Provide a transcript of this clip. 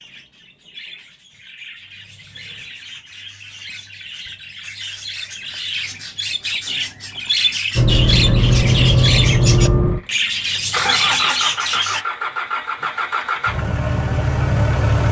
(no speech)